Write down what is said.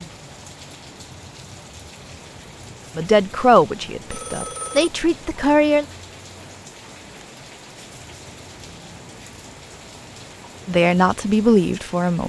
A dead crow which he had picked up. They treat the courier. They are not to be believed for a moment.